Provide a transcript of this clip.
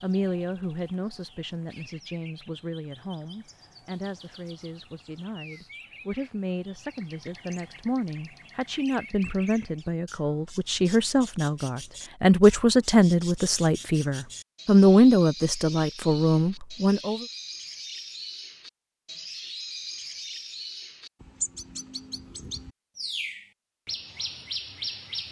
Amelia, who had no suspicion that Mrs. James was really at home, and as the phrase is, was denied, would have made a second visit the next morning, had she not been prevented by a cold which she herself now got, and which was attended with a slight fever. From the window of this delightful room, one over...